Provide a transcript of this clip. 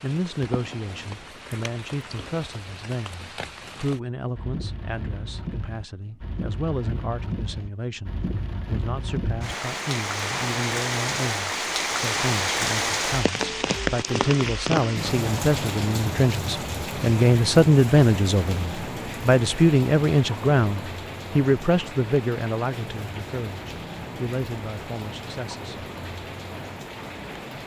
In this negotiation, Command Chief was trusted as vanguard, who in eloquence, address, capacity, as well as in art and dissimulation, was not surpassed by anyone even during our age, so famous for ancient talents. By continual sallies he infested the Union trenches, and gained sudden advantages over them. By disputing every inch of ground, he repressed the vigor and alacrity of the courage related by former successes.